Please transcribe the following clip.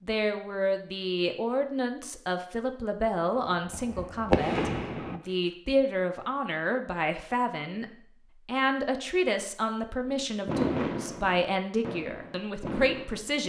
There were the Ordinance of Philip le Bel on single combat, the Theatre of Honor by Favin, and a treatise on the permission of duels by Andiguier. With great precision,